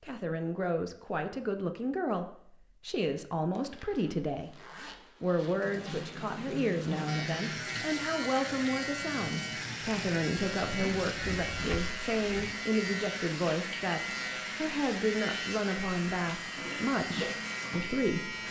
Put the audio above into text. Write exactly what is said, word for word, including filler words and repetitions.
Catherine grows quite a good-looking girl. She is almost pretty today," were words which caught her ears now and then, and how welcome were the sounds. Catherine took up her work directly, saying in a dejected voice that her head did not run upon Bath much. The three